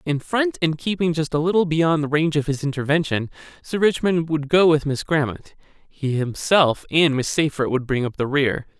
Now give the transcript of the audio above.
In front and keeping just a little beyond the range of his intervention, Sir Richmond would go with Miss Grammont. He himself and Miss Seyffert would bring up the rear.